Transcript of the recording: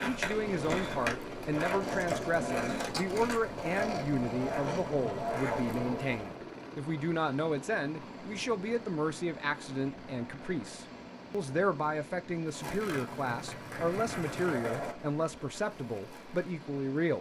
each doing his own part and never transgressing, the order and unity of the whole would be maintained. If we do not know its end, we shall be at the mercy of accident and caprice. Those thereby affecting the superior class are less material and less perceptible, but equally real.